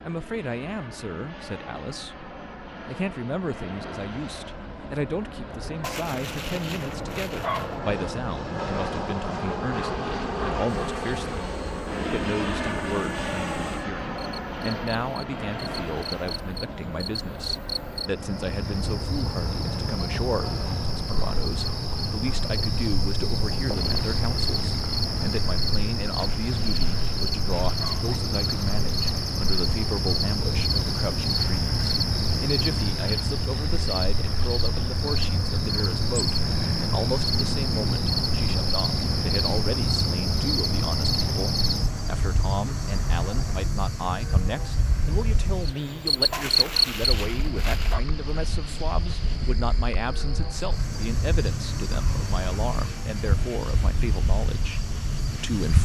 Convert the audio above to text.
"I'm afraid I am, sir," said Alice. "I can't remember things as I used, and I don't keep the same size for 10 minutes together." By the sound, they must have been talking earnestly and almost fiercely, but no distinct word came to my hearing. And now I began to feel that I was neglecting my business, that since I had been so foolhardy as to come ashore with desperadoes, the least I could do was to overhear them at their councils, and that my plain and obvious duty was to draw as close as I could manage under the favorable ambush of the crouching trees. In a jiffy, I had slipped over the side and curled up in the foresheets of the nearest boat, and almost at the same moment she shoved off. They had already slain 2 of the honest people. After Tom and Alan, might not I come next? And will you tell me you'll let yourself be led away with that kind of a mess of swabs? Would not my absence itself be an evidence to them of my alarm, and therefore of my fatal knowledge? To and